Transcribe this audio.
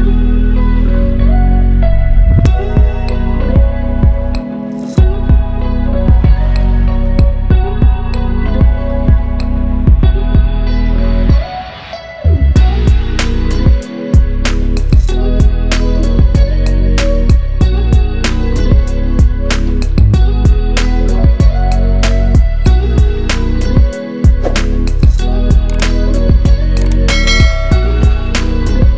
(no speech)